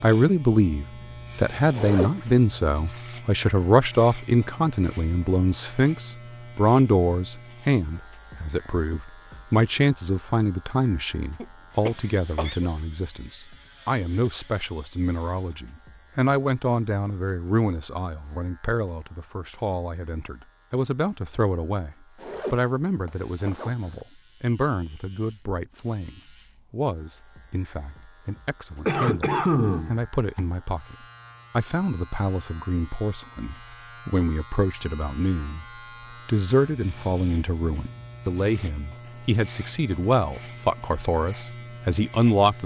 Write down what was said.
I really believe that had they not been so, I should have rushed off incontinently and blown Sphinx, Bron Dors, and, as it proved, my chances of finding the time machine altogether into non-existence. I am no specialist in mineralogy, and I went on down a very ruinous aisle running parallel to the first hall I had entered. I was about to throw it away, but I remembered that it was inflammable and burned with a good bright flame, was, in fact, an excellent candle, and I put it in my pocket. I found the Palace of Green Porcelain, when we approached it about noon, deserted and falling into ruin. To lay him, he had succeeded well, thought Carthoris, as he unlocked